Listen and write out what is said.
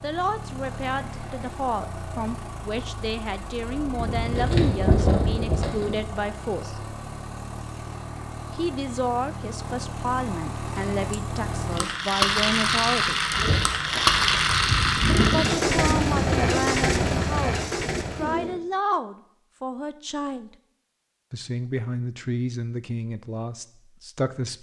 The Lords repaired to the hall, from which they had during more than 11 years been excluded by force. He dissolved his first parliament and levied taxes by his own authority. But the poor mother ran out of the house and cried aloud for her child. Sitting behind the trees, and the king at last stuck the